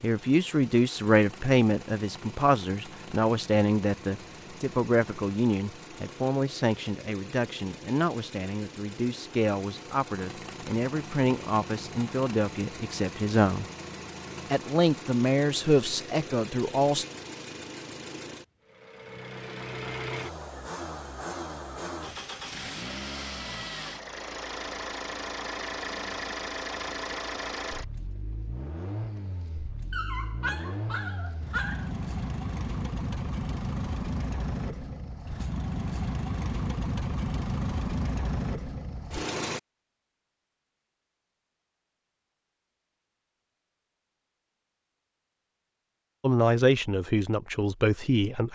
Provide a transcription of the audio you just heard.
He refused to reduce the rate of payment of his compositors, notwithstanding that the Typographical Union had formally sanctioned a reduction, and notwithstanding that the reduced scale was operative in every printing office in Philadelphia except his own. At length the mayor's hoofs echoed through all solemnization of whose nuptials both he and